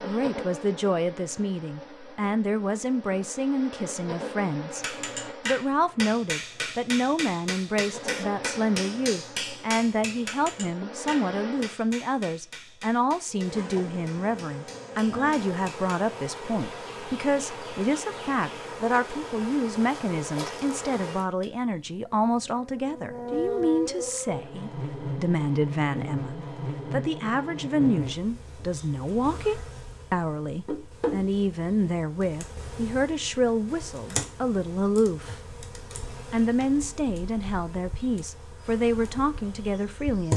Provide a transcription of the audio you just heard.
Great was the joy at this meeting, and there was embracing and kissing of friends. But Ralph noted that no man embraced that slender youth, and that he held him somewhat aloof from the others, and all seemed to do him reverence. I'm glad you have brought up this point, because it is a fact that our people use mechanisms instead of bodily energy almost altogether. Do you mean to say, demanded Van Emmon, that the average Venusian does no walking? Hourly, and even therewith he heard a shrill whistle a little aloof. And the men stayed and held their peace, for they were talking together freely